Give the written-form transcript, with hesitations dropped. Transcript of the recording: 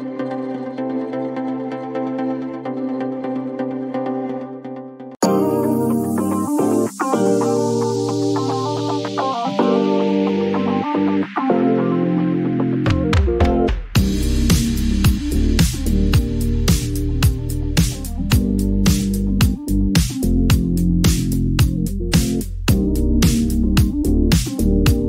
(no speech)